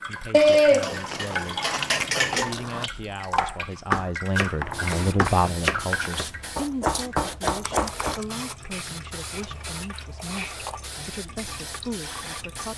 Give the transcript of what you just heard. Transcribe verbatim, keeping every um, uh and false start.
He paced it slowly, reading out the hours while his eyes lingered on the little bottle of cultures. In his self-exploration, the last person he should have wished to meet was Mark, which had best was foolish after caught